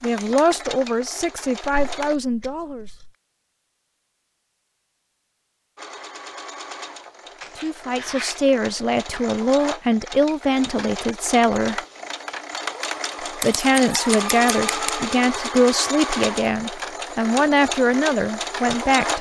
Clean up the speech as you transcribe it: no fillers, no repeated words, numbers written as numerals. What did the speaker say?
We have lost over $65,000. Two flights of stairs led to a low and ill-ventilated cellar. The tenants who had gathered began to grow sleepy again, and one after another went back